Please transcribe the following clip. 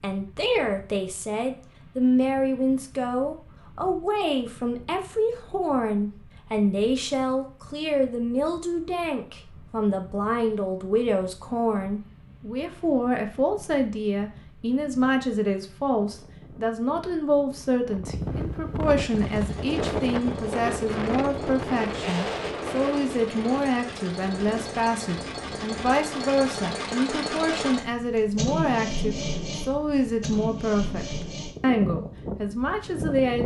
And there, they said, the merry winds go, away from every horn, and they shall clear the mildew dank from the blind old widow's corn. Wherefore a false idea, inasmuch as it is false, does not involve certainty. In proportion as each thing possesses more of perfection, so is it more active and less passive, and vice versa. In proportion as it is more active, so is it more perfect. As much as the idea